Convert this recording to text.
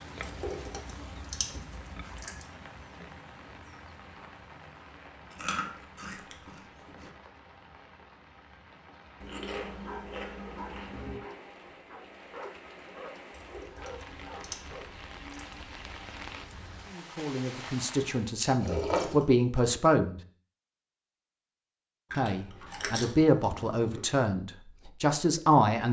Calling of the Constituent Assembly were being postponed. And a beer bottle overturned, just as I and